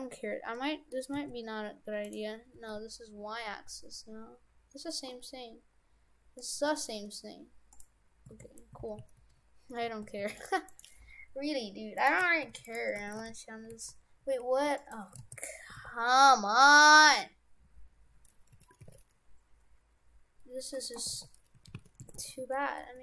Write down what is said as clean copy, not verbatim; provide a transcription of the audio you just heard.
don't care. This might be not a good idea. No, this is y-axis now. It's the same thing. It's the same thing. Okay, cool. I don't care. Really, dude. I don't really care. I want to see on this. Wait, what? Oh, come on. This is just too bad. I mean,